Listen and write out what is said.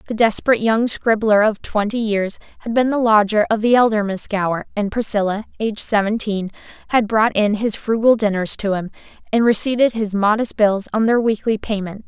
The desperate young scribbler of 20 years had been the lodger of the elder Miss Gower, and Priscilla, aged 17, had brought in his frugal dinners to him, and receipted his modest bills on their weekly payment.